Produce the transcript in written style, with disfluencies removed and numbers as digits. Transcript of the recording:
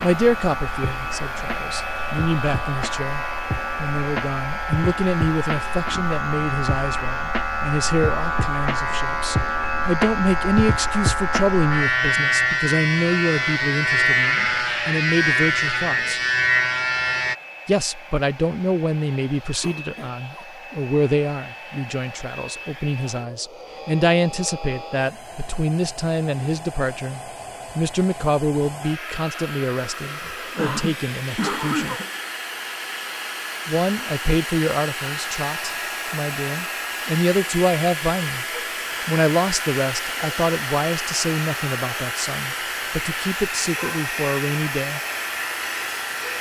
"My dear Copperfield," said Charles, leaning back in his chair when they were gone, and looking at me with an affection that made his eyes red, and his hair all kinds of shapes. "I don't make any excuse for troubling you with business, because I know you are deeply interested in it, and it may divert your thoughts." "Yes, but I don't know when they may be proceeded on, or where they are," rejoined Traddles, opening his eyes, "and I anticipate that, between this time and his departure, Mr. Micawber will be constantly arrested, or taken in execution. One, I paid for your articles, Trot, my dear, and the other 2 I have by me. When I lost the rest, I thought it wise to say nothing about that sum, but to keep it secretly for a rainy day.